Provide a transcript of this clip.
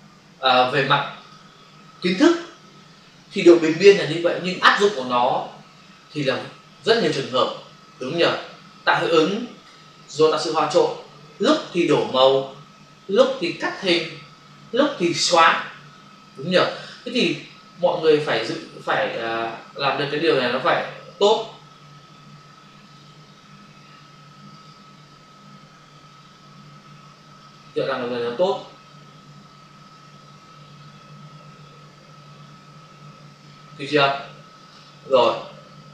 về mặt kiến thức thì độ bình biên là như vậy, nhưng áp dụng của nó thì là rất nhiều trường hợp, đúng nhỉ? Tạo hiệu ứng rồi tạo sự hòa trộn, lúc thì đổ màu, lúc thì cắt hình, lúc thì xóa, đúng nhỉ? Thế thì mọi người phải làm được cái điều này nó phải tốt. Liệu làm được nó tốt. Được chưa? Rồi